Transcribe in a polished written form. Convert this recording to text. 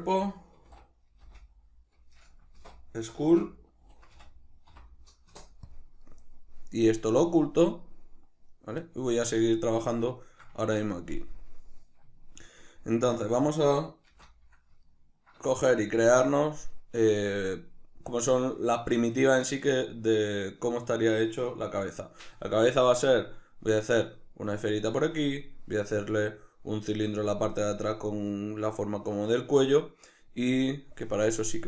cuerpo, Skull, y esto lo oculto, ¿vale? Y voy a seguir trabajando ahora mismo aquí. Entonces vamos a coger y crearnos como son las primitivas en sí de cómo estaría hecho la cabeza. La cabeza va a ser, voy a hacer una esferita por aquí, voy a hacerle un cilindro en la parte de atrás con la forma como del cuello, y que para eso sí que